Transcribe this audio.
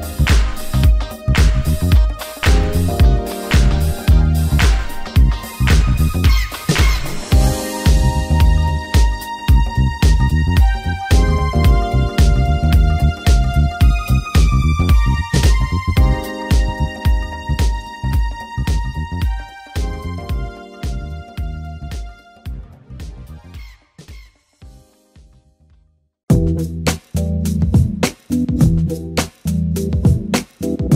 (no speech)